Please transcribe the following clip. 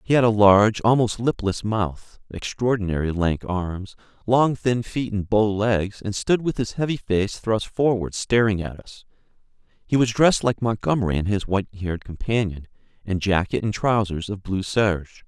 He had a large, almost lipless mouth, extraordinary lank arms, long thin feet and bow legs, and stood with his heavy face thrust forward, staring at us. He was dressed like Montgomery and his white-haired companion, in jacket and trousers of blue serge.